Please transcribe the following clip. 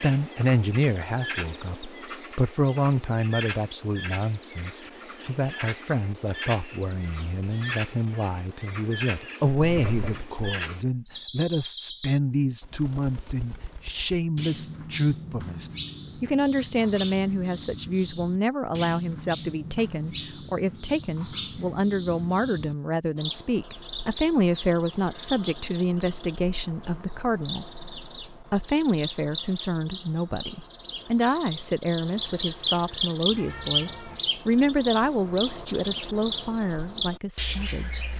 Then an engineer half woke up, but for a long time muttered absolute nonsense, so that our friends left off worrying him and let him lie till he was ready. Away with cords, and let us spend these 2 months in shameless truthfulness. You can understand that a man who has such views will never allow himself to be taken, or if taken, will undergo martyrdom rather than speak. A family affair was not subject to the investigation of the cardinal. A family affair concerned nobody. And I, said Aramis with his soft, melodious voice, remember that I will roast you at a slow fire like a savage.